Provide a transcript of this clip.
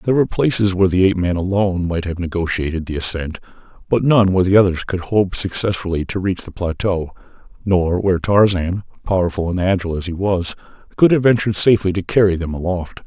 There were places where the ape-man alone might have negotiated the ascent, but none where the others could hope successfully to reach the plateau, nor where Tarzan, powerful and agile as he was, could have ventured safely to carry them aloft.